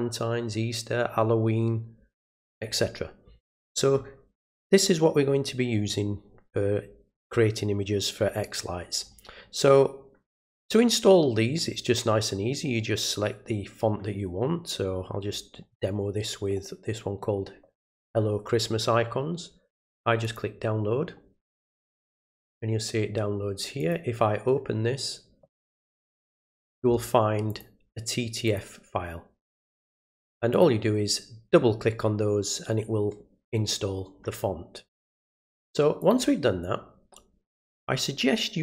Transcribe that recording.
Valentine's, Easter, Halloween, etc. So this is what we're going to be using for creating images for X-Lights. So to install these, it's just nice and easy. You just select the font that you want. So I'll just demo this with this one called Hello Christmas Icons. I just click download and you'll see it downloads here. If I open this, you'll find a TTF file. And all you do is double click on those and it will install the font. So once we've done that, I suggest you